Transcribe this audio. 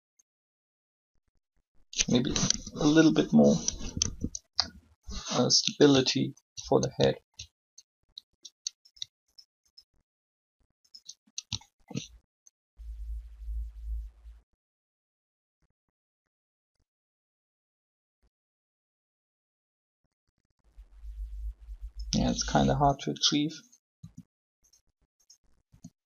Maybe a little bit more stability for the head. Yeah, it's kind of hard to achieve.